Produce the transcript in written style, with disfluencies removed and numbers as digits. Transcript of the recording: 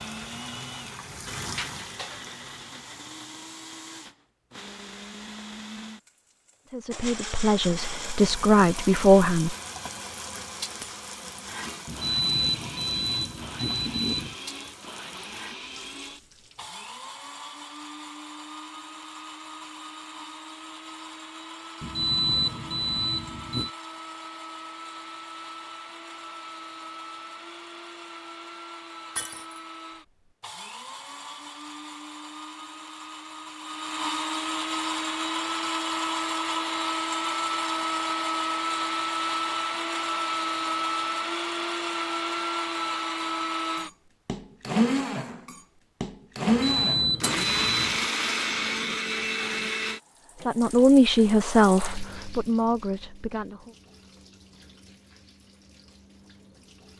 Anticipated pleasures described beforehand. That not only she herself, but Margaret began to hope.